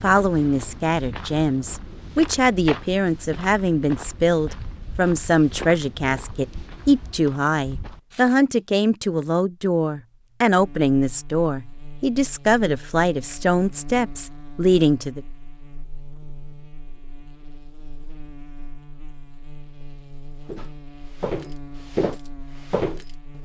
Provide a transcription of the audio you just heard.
following the scattered gems, which had the appearance of having been spilled from some treasure casket heaped too high. The hunter came to a low door, and opening this door, he discovered a flight of stone steps leading to the